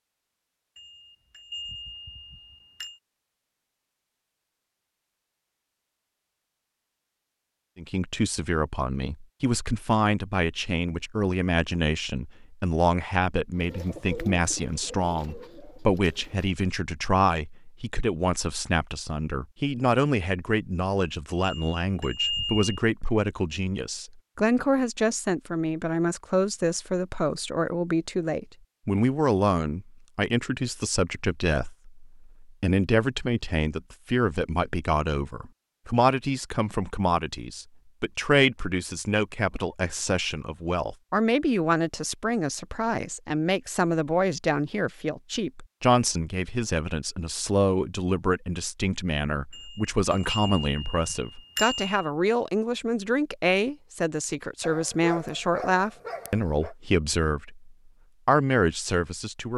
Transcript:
Thinking too severe upon me. He was confined by a chain which early imagination and long habit made him think massy and strong, but which, had he ventured to try, he could at once have snapped asunder. He not only had great knowledge of the Latin language, but was a great poetical genius. Glencore has just sent for me, but I must close this for the post, or it will be too late. When we were alone, I introduced the subject of death, and endeavored to maintain that the fear of it might be got over. Commodities come from commodities, but trade produces no capital accession of wealth. Or maybe you wanted to spring a surprise and make some of the boys down here feel cheap. Johnson gave his evidence in a slow, deliberate, and distinct manner, which was uncommonly impressive. Got to have a real Englishman's drink, eh? Said the Secret Service man with a short laugh. General, he observed, our marriage service is to